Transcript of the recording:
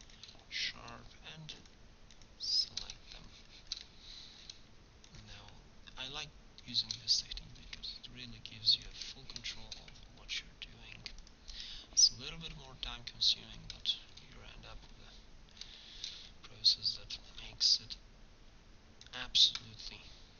sharp and select them. Now I like using this technique because it really gives you a full control of what you're doing. It's a little bit more time consuming, but you end up with a process that makes it absolutely